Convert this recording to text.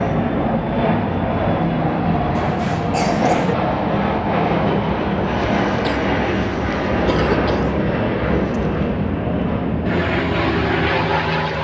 (no speech)